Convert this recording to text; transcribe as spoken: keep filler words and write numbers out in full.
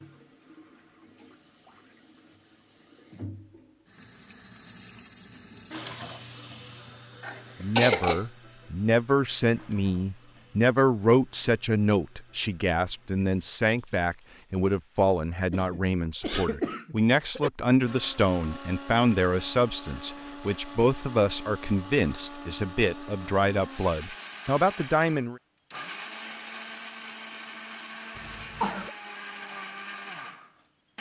Never, never sent me, never wrote such a note, she gasped, and then sank back and would have fallen had not Raymond supported her. We next looked under the stone and found there a substance which both of us are convinced is a bit of dried up blood. Now about the diamond ring.